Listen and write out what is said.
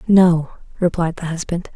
"No," replied the husband.